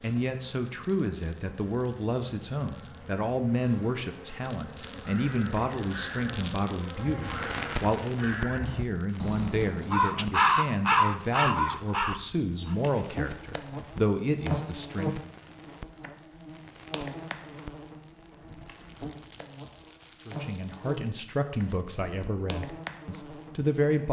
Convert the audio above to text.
And yet so true is it that the world loves its own, that all men worship talent, and even bodily strength and bodily beauty, while only one here and one there either understands or values or pursues moral character, though it is the strength. And heart-instructing books I ever read, to the very